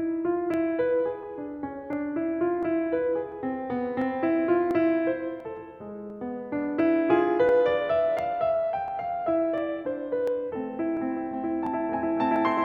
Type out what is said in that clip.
(no speech)